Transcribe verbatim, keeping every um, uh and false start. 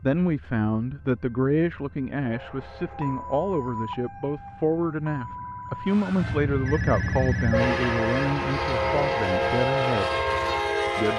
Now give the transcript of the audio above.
Then we found that the grayish-looking ash was sifting all over the ship, both forward and aft. A few moments later, the lookout called down that we were running into a fog bank dead ahead.